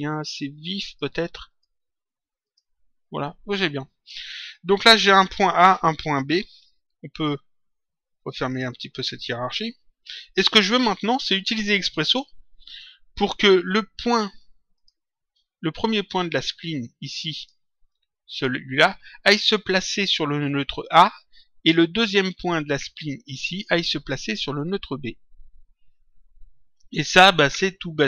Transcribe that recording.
assez vif peut-être. Voilà, vous voyez bien. Donc là j'ai un point A, un point B. On peut refermer un petit peu cette hiérarchie. Et ce que je veux maintenant, c'est utiliser Expresso pour que le premier point de la spline, ici, celui-là, aille se placer sur le neutre A, et le deuxième point de la spline, ici, aille se placer sur le neutre B. Et ça, bah, c'est tout bête.